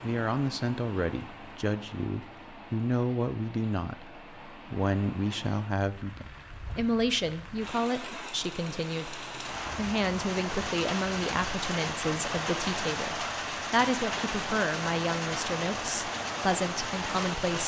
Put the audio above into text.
"We are on the scent already. Judge you, who know what we do not, when we shall have you done." "Immolation, you call it?" she continued, her hands moving quickly among the appurtenances of the tea-table. "That is what you prefer, my young Mr. Noakes? Pleasant and commonplace